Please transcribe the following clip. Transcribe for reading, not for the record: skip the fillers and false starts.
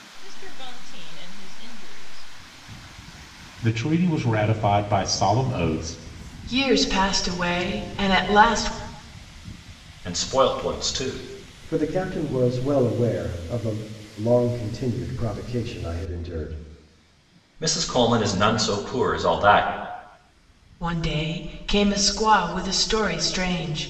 Mr. Bonteen and his injuries. The treaty was ratified by solemn oaths. Years passed away, and at last... And spoilt ones, too. For the captain was well aware of the long-continued provocation I had endured. Mrs. Coleman is none so poor as all that. One day came a squaw with a story strange.